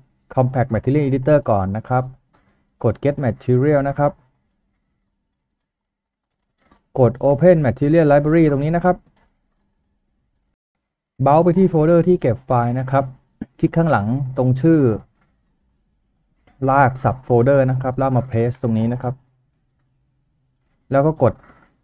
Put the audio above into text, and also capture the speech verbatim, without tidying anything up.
Compact Material Editor ก่อนนะครับกด Get Material นะครับกด Open Material Library ตรงนี้นะครับเบราว์ไปที่โฟลเดอร์ที่เก็บไฟล์นะครับคลิกข้างหลังตรงชื่อลาก Sub Folder นะครับแล้วมา Paste ตรงนี้นะครับแล้วก็กด